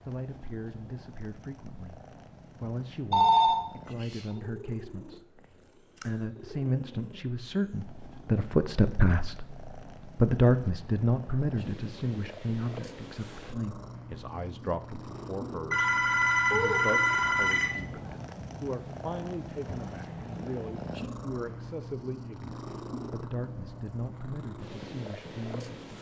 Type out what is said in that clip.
The light appeared and disappeared frequently, while as she watched, it glided under her casements, and at the same instant she was certain that a footstep passed, but the darkness did not permit her to distinguish any object except the flame. His eyes dropped before hers, and his dark color deepened. You are finally taken aback and realize you were excessively ignorant. But the darkness did not permit her to distinguish any object